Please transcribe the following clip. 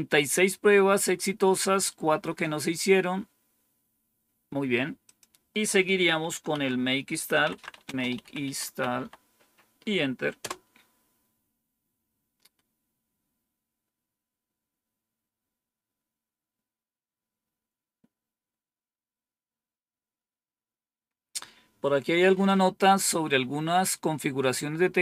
36 pruebas exitosas, 4 que no se hicieron. Muy bien. Y seguiríamos con el make install y enter. Por aquí hay alguna nota sobre algunas configuraciones de